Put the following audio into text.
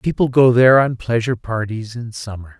People go there on pleasure parties in summer.